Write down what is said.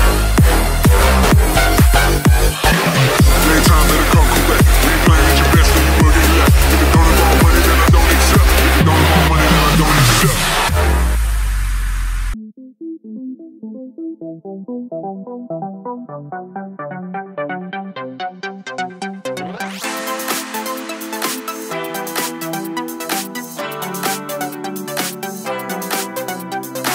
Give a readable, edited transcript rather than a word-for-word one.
(no speech)